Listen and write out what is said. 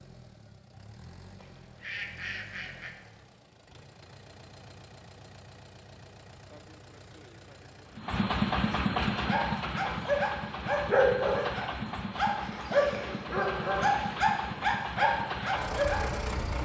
(no speech)